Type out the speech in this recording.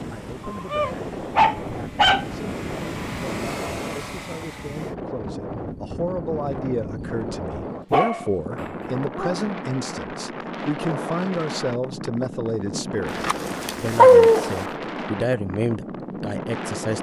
I opened the bag. Just as I was going to close it, a horrible idea occurred to me. Therefore, in the present instance, we confine ourselves to methylated spirit. Then I said, would I remember I exercised